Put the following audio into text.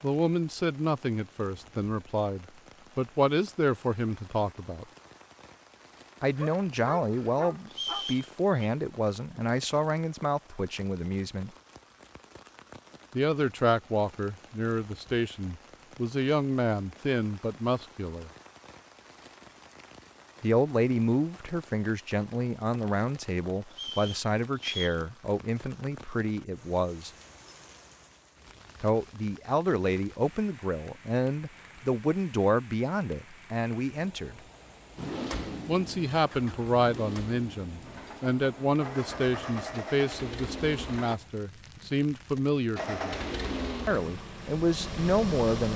The woman said nothing at first, then replied, "But what is there for him to talk about?" I'd known Jolly well beforehand it wasn't, and I saw Rangan's mouth twitching with amusement. The other track walker, nearer the station, was a young man, thin but muscular. The old lady moved her fingers gently on the round table by the side of her chair. Oh, infinitely pretty it was. Oh, the elder lady opened the grill and the wooden door beyond it, and we entered. Once he happened to ride on an engine, and at one of the stations the face of the station master seemed familiar to him. It was no more than